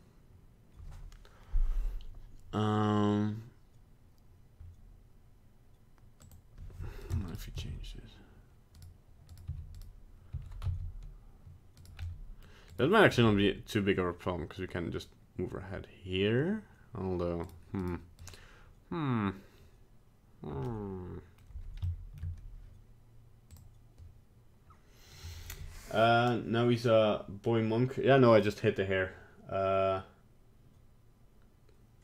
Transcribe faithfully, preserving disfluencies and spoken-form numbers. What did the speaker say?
Um, I don't know if you change this. That might actually not be too big of a problem because we can just move our head here. Although, hmm, hmm, hmm. Uh, now he's a boy monk. Yeah, no, I just hit the hair. Uh.